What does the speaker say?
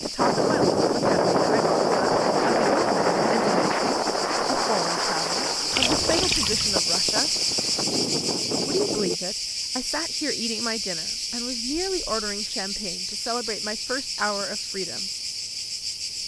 Ciao, domani of the fatal position of Russia. Would you believe it? I sat here eating my dinner and was nearly ordering champagne to celebrate my first hour of freedom.